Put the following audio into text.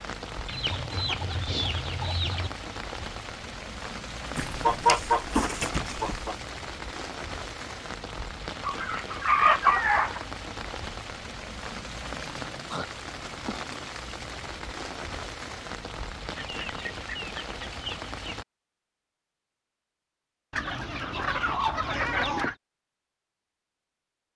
(no speech)